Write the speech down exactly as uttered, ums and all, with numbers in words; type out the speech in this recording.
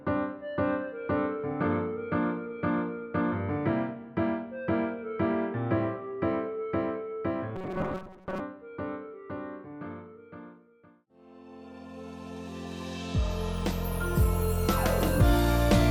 (no speech)